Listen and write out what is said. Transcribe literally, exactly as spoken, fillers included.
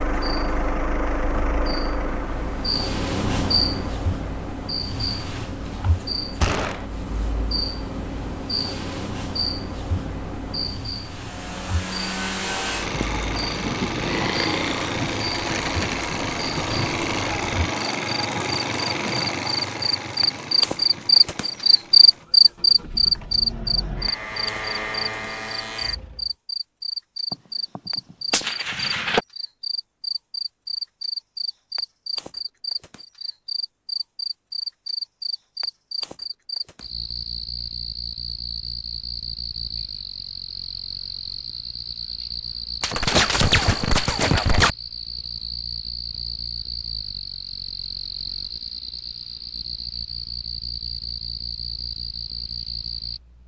(no speech)